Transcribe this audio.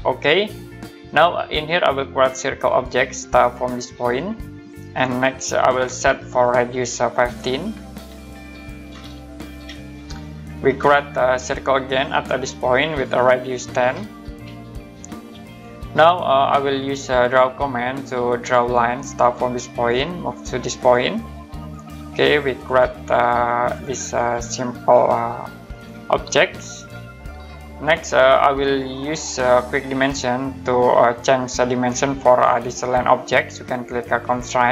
Okay, now in here I will create circle object start from this point, and next I will set for radius 15. We create a circle again at this point with a radius 10. Now I will use a draw command to draw line start from this point, move to this point. Okay, we create this simple objects. Next I will use quick dimension to change the dimension for this line objects. You can click a constraint.